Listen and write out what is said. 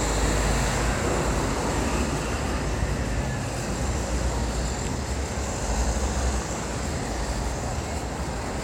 (no speech)